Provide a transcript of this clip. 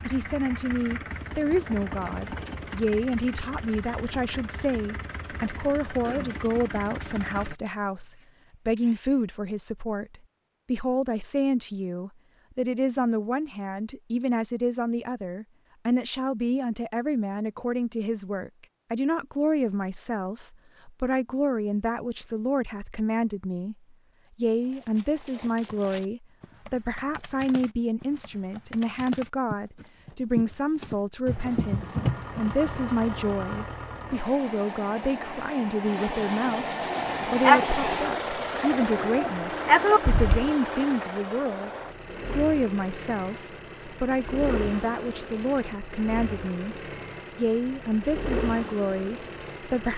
But he said unto me, There is no God. Yea, and he taught me that which I should say. And Korihor did go about from house to house, begging food for his support. Behold, I say unto you, that it is on the one hand, even as it is on the other, and it shall be unto every man according to his work. I do not glory of myself, but I glory in that which the Lord hath commanded me. Yea, and this is my glory, that perhaps I may be an instrument in the hands of God, to bring some soul to repentance, and this is my joy. Behold, O God, they cry unto thee with their mouths, or they are puffed up, even to greatness, with the vain things of the world. Glory of myself, but I glory in that which the Lord hath commanded me. Yea, and this is my glory, that perhaps